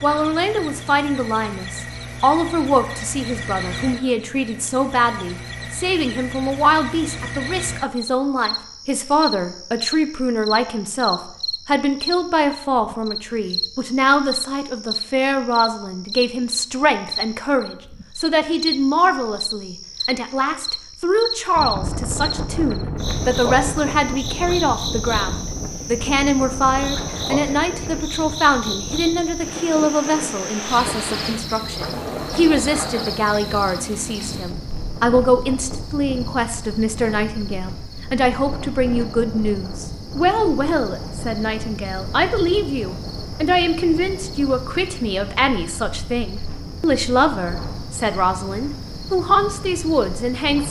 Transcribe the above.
While Orlando was fighting the lioness, Oliver woke to see his brother, whom he had treated so badly, saving him from a wild beast at the risk of his own life. His father, a tree pruner like himself, had been killed by a fall from a tree, but now the sight of the fair Rosalind gave him strength and courage, so that he did marvelously, and at last threw Charles to such a tune that the wrestler had to be carried off the ground. The cannon were fired, and at night the patrol found him hidden under the keel of a vessel in process of construction. He resisted the galley guards who seized him. I will go instantly in quest of Mr. Nightingale, and I hope to bring you good news. Well, well, said Nightingale, I believe you, and I am convinced you acquit me of any such thing. English lover, said Rosalind, who haunts these woods and hangs